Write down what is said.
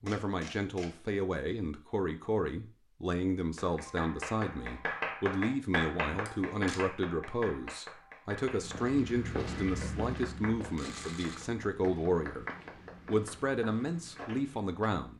whenever my gentle Fayaway and Cory, laying themselves down beside me, would leave me a while to uninterrupted repose, I took a strange interest in the slightest movements of the eccentric old warrior, would spread an immense leaf on the ground,